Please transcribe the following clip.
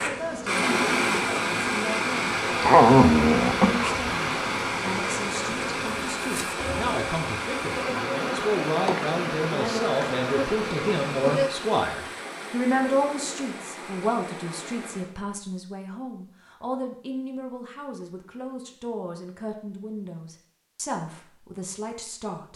Now I come to think of it, I might as well ride round there myself and report to him or Squire. He remembered all the streets, the well-to-do streets he had passed on his way home, all the innumerable houses with closed doors and curtained windows. Himself, with a slight start,